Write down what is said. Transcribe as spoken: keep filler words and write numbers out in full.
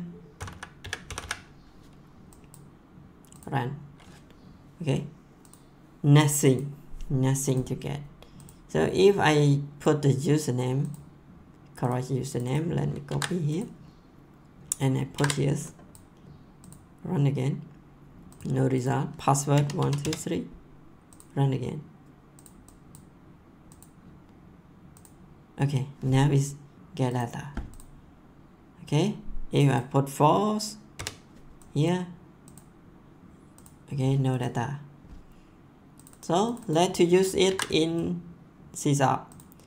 run. Okay, nothing, nothing to get. So if I put the username, correct username, let me copy here, and I put here, run again, no result. Password one two three, run again. Okay, now is get data. Okay, if I put false here, okay, no data. So let's to use it in C sharp.